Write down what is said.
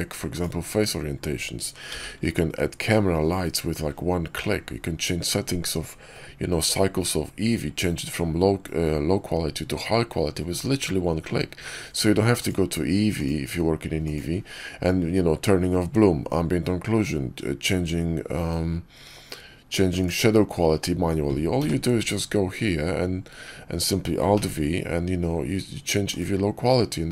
like, for example, face orientations. You can add camera lights with like one click. You can change settings of, you know, cycles of Eevee, change it from low quality to high quality with literally one click. So you don't have to go to Eevee if you're working in Eevee and, you know, turning off bloom, ambient occlusion, changing shadow quality manually. All you do is just go here and simply Alt V, and, you know, you change Eevee low quality.